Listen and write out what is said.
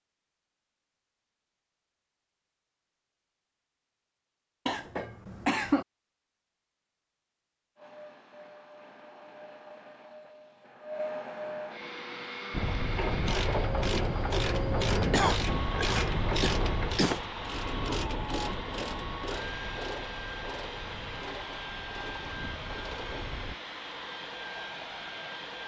(no speech)